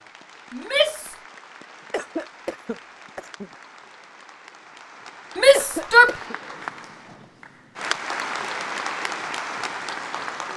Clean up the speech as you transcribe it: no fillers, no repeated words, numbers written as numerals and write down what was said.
Mr.